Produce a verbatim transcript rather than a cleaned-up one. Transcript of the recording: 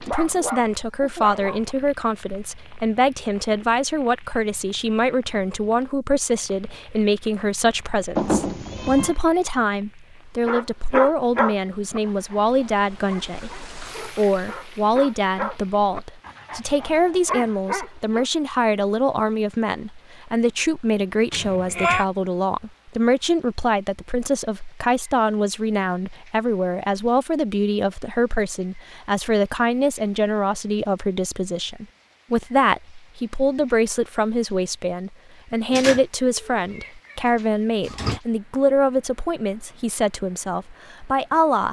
The princess then took her father into her confidence and begged him to advise her what courtesy she might return to one who persisted in making her such presents. Once upon a time, there lived a poor old man whose name was Wali Dad Gunjay, or Wali Dad the Bald. To take care of these animals, the merchant hired a little army of men, and the troop made a great show as they traveled along. The merchant replied that the princess of Kaistan was renowned everywhere, as well for the beauty of her person as for the kindness and generosity of her disposition. With that, he pulled the bracelet from his waistband and handed it to his friend, Caravan Maid. In the glitter of its appointments, he said to himself, "By Allah,